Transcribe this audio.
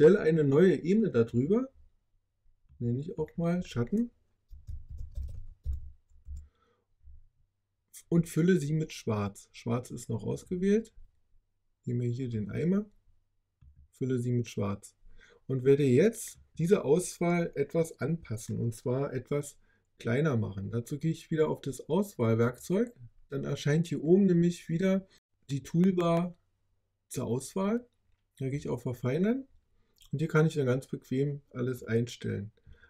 Stelle eine neue Ebene darüber. Nenne ich auch mal Schatten. Und fülle sie mit Schwarz. Schwarz ist noch ausgewählt. Nehme hier den Eimer. Fülle sie mit Schwarz. Und werde jetzt diese Auswahl etwas anpassen. Und zwar etwas kleiner machen. Dazu gehe ich wieder auf das Auswahlwerkzeug. Dann erscheint hier oben nämlich wieder die Toolbar zur Auswahl. Da gehe ich auf Verfeinern. Und hier kann ich dann ganz bequem alles einstellen.